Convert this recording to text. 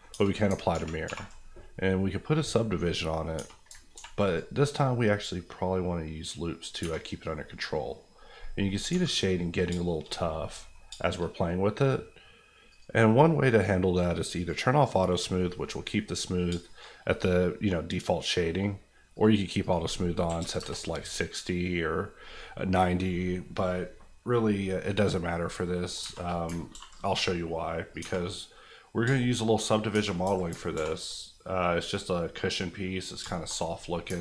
but we can't apply to mirror. And we could put a subdivision on it, but this time we actually probably want to use loops to keep it under control. And you can see the shading getting a little tough as we're playing with it. And one way to handle that is to either turn off auto smooth, which will keep the smooth at the default shading, or you can keep auto smooth on, set this like 60 or 90, but really it doesn't matter for this. I'll show you why, because we're going to use a little subdivision modeling for this. It's just a cushion piece. It's kind of soft looking.